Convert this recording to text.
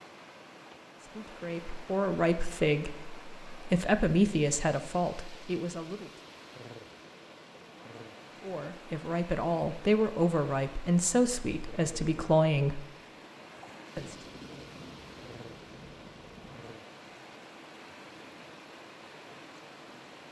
Sweet grape, or a ripe fig. If Epimetheus had a fault, it was a little. Or, if ripe at all, they were overripe and so sweet as to be cloying.